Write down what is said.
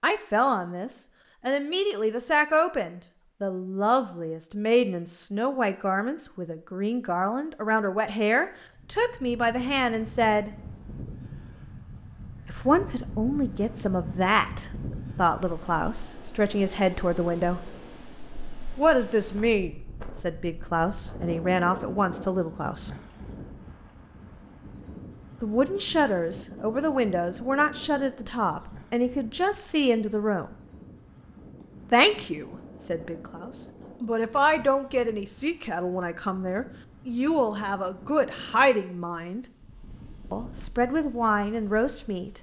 I fell on this, and immediately the sack opened. The loveliest maiden in snow white garments, with a green garland around her wet hair, took me by the hand and said— "If one could only get some of that!" thought Little Klaus, stretching his head toward the window. "What does this mean?" said Big Klaus, and he ran off at once to Little Klaus. The wooden shutters over the windows were not shut at the top, and he could just see into the room. "Thank you," said Big Klaus, "but if I don't get any sea cattle when I come there, you will have a good hiding, mind." Spread with wine and roast meat,